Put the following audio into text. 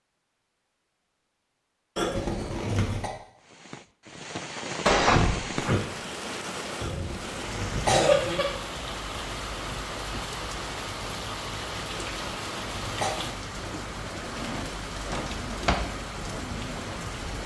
(no speech)